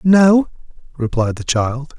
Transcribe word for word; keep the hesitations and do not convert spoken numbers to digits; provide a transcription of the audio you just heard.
"No," replied the child.